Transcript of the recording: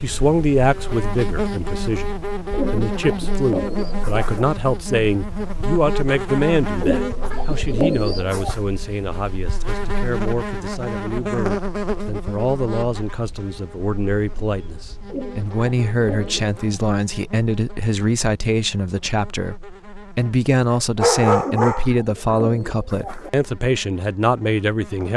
He swung the axe with vigor and precision, and the chips flew, but I could not help saying, "You ought to make the man do that." How should he know that I was so insane a hobbyist as to care more for the sight of a new bird than for all the laws and customs of ordinary politeness? And when he heard her chant these lines, he ended his recitation of the chapter, and began also to sing, and repeated the following couplet. Emancipation had not made everything